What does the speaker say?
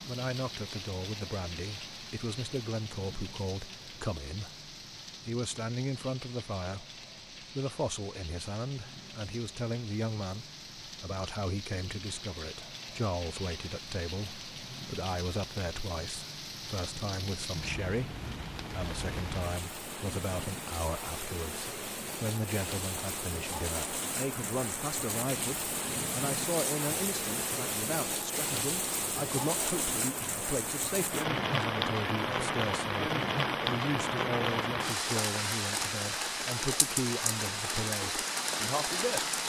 When I knocked at the door with the brandy, it was Mr. Glenthorpe who called, "Come in." He was standing in front of the fire, with a fossil in his hand, and he was telling the young man about how he came to discover it. Charles waited at table, but I was up there twice. First time with some sherry, and the second time was about an hour afterwards, when the gentleman had finished dinner. They could run faster than I could, and I saw in an instant that without stratagem I could not hope to reach a place of safety. As I told you upstairs, sir, he used to always lock his door when he went to bed, and put the key under the pillow. And half the bed.